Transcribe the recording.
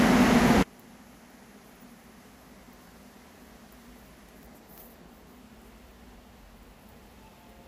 (no speech)